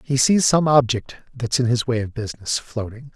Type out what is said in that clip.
He sees some object that's in his way of business floating.